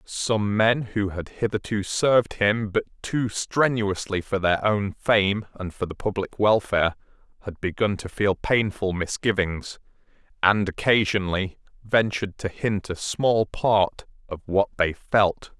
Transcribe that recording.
Some men who had hitherto served him but too strenuously for their own fame and for the public welfare had begun to feel painful misgivings, and occasionally ventured to hint a small part of what they felt.